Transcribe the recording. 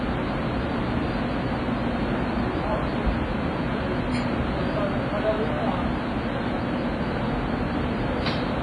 (no speech)